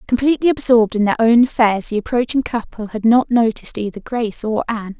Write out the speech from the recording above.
Completely absorbed in their own affairs, the approaching couple had not noticed either Grace or Anne.